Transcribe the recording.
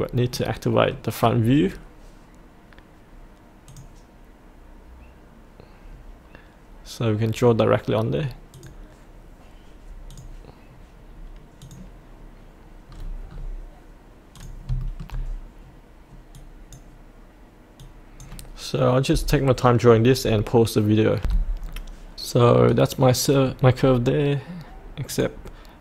but need to activate the front view. So we can draw directly on there. So I'll just take my time drawing this and pause the video. So that's my curve there, except